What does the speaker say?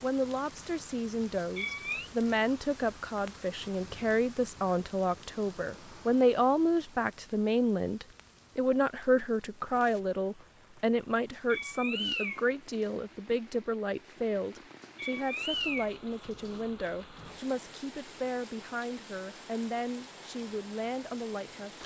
When the lobster season dosed, the men took up cod fishing and carried this on till October. When they all moved back to the mainland, it would not hurt her to cry a little, and it might hurt somebody a great deal if the Big Dipper light failed. She had set the light in the kitchen window. She must keep it there behind her, and then she would land on the lighthouse